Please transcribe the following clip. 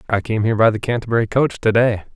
I came here by the Canterbury coach today.